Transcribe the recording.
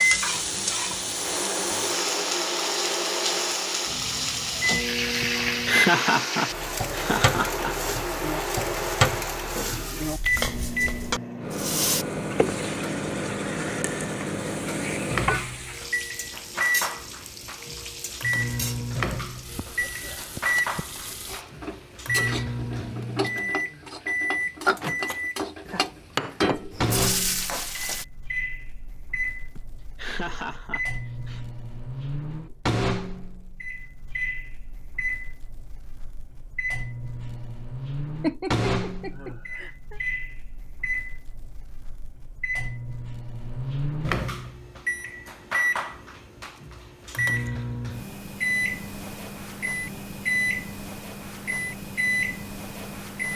(no speech)